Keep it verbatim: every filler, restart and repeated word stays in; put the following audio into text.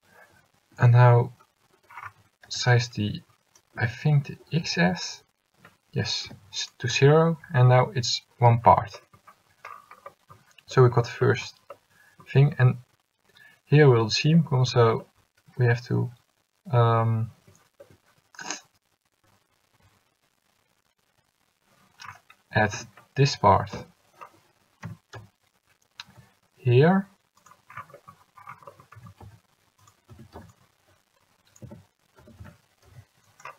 En nou size the, I think the X S, yes, to zero, and now it's one part. So we got the first thing, and here we'll seam, so we have to um, add this part here,